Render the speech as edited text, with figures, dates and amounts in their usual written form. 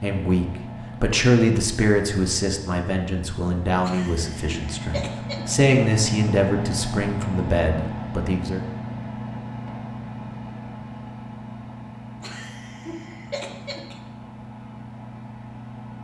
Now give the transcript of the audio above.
I am weak, but surely the spirits who assist my vengeance will endow me with sufficient strength. Saying this, he endeavored to spring from the bed, but the exertion.